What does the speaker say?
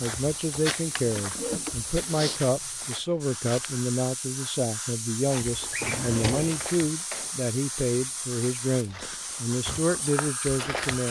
as much as they can carry, and put my cup, the silver cup, in the mouth of the sack of the youngest, and the money too that he paid for his grain. And the steward did as Joseph commanded.